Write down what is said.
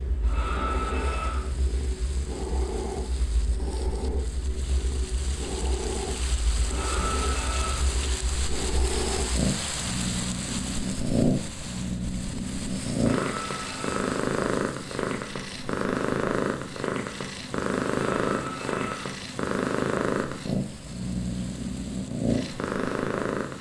(no speech)